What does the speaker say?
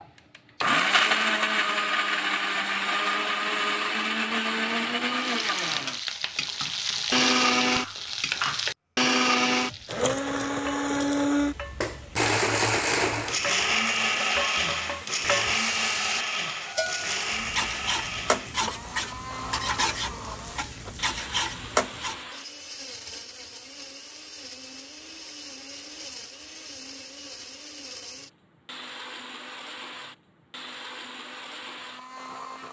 (no speech)